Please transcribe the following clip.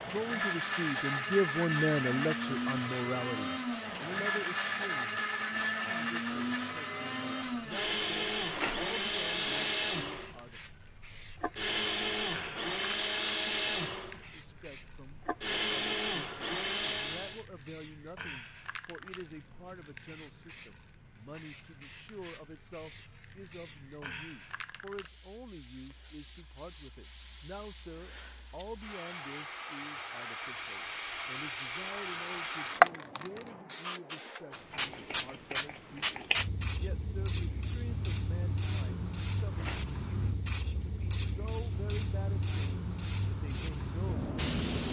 Go into the street and give one man a lecture on morality, and another is killed. And this way, especially in America. Now, sir, all the men read this article. Respect from what others think, and that will avail you nothing, for it is a part of a general system. Money, to be sure, of itself is of no use, for its only use is to part with it. Now, sir, all beyond this is artificial, and is desired in order to obtain a greater degree of respect from our fellow creatures. Yet, sir, the experience of mankind discovers these things to be so very bad a thing that they make no such use of them.